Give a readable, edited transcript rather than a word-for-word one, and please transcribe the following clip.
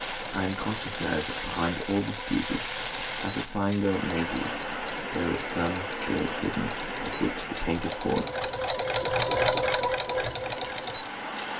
unconsciousness behind all this beauty. Satisfying though it may be, there is some spirit hidden of which the painter forms.